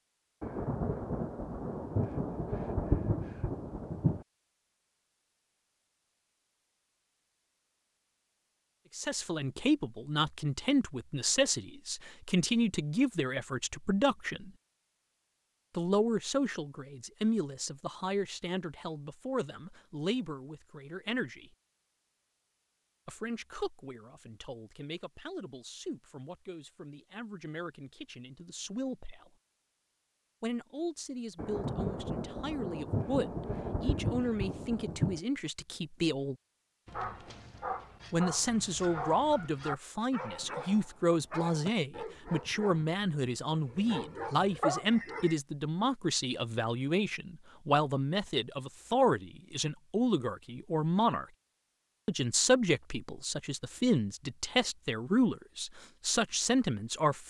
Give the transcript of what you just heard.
Successful and capable, not content with necessities, continue to give their efforts to production. The lower social grades, emulous of the higher standard held before them, labor with greater energy. A French cook, we're often told, can make a palatable soup from what goes from the average American kitchen into the swill pail. When an old city is built almost entirely of wood, each owner may think it to his interest to keep the old. When the senses are robbed of their fineness, youth grows blasé, mature manhood is ennuied, life is empty. It is the democracy of valuation, while the method of authority is an oligarchy or monarchy. Subject peoples, such as the Finns, detest their rulers. Such sentiments are